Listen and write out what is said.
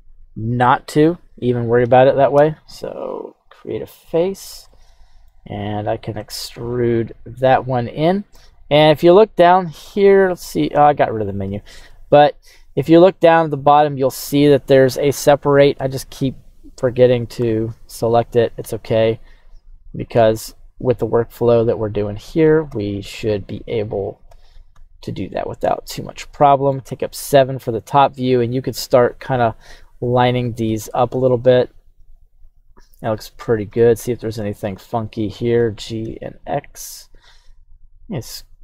not to even worry about it that way. So create a face, and I can extrude that one in. And if you look down here, let's see, I got rid of the menu. But if you look down at the bottom, you'll see that there's a separate. I just keep forgetting to select it. It's okay, because with the workflow that we're doing here, we should be able to do that without too much problem. Take up 7 for the top view, and you could start kind of lining these up a little bit. That looks pretty good. See if there's anything funky here. G and X. Yes.